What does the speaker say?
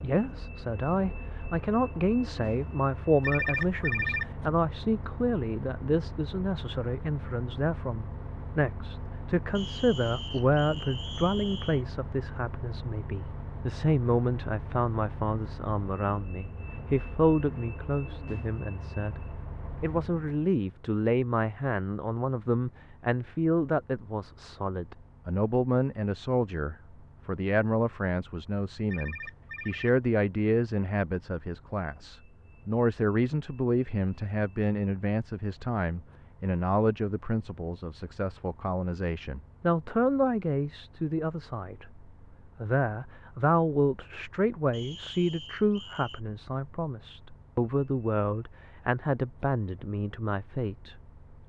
Yes, said I cannot gainsay my former admissions, and I see clearly that this is a necessary inference therefrom. Next, to consider where the dwelling place of this happiness may be. The same moment I found my father's arm around me. He folded me close to him and said, it was a relief to lay my hand on one of them and feel that it was solid. A nobleman and a soldier, for the Admiral of France was no seaman, he shared the ideas and habits of his class, nor is there reason to believe him to have been in advance of his time in a knowledge of the principles of successful colonization. Now turn thy gaze to the other side. There thou wilt straightway see the true happiness I promised over the world and had abandoned me to my fate.